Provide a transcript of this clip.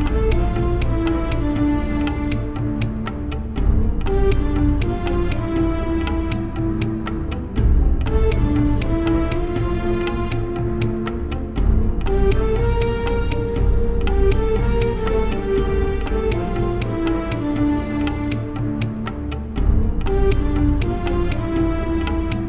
(no speech)